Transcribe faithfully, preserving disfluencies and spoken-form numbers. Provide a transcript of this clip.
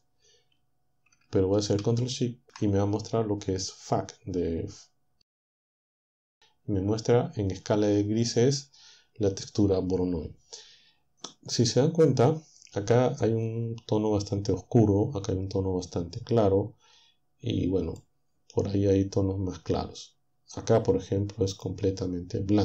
Pero voy a hacer control shift y me va a mostrar lo que es F A C. De, me muestra en escala de grises la textura Voronoi. Si se dan cuenta, acá hay un tono bastante oscuro, acá hay un tono bastante claro, y bueno, por ahí hay tonos más claros. Acá, por ejemplo, es completamente blanco.